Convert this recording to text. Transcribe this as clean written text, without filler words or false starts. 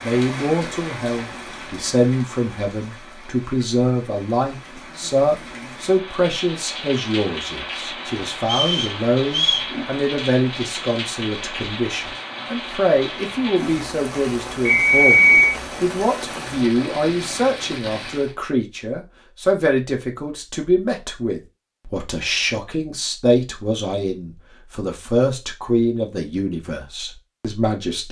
May immortal health descend from heaven to preserve a life, sir, so precious as yours is. She was found alone and in a very disconsolate condition. And pray, if you will be so good as to inform me, with what view are you searching after a creature so very difficult to be met with? What a shocking state was I in for the first Queen of the universe, His Majesty.